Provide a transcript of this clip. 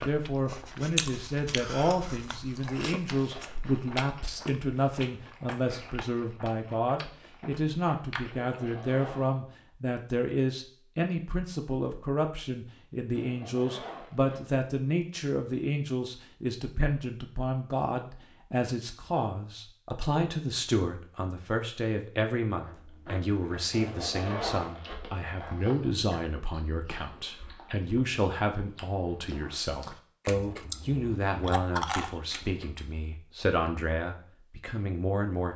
Therefore, when it is said that all things, even the angels, would lapse into nothing unless preserved by God, it is not to be gathered therefrom that there is any principle of corruption in the angels, but that the nature of the angels is dependent upon God as its cause. Apply to the steward on the first day of every month, and you will receive the same sum. I have no design upon your account, and you shall have him all to yourself. Oh, you knew that well enough before speaking to me, said Andrea, becoming more and more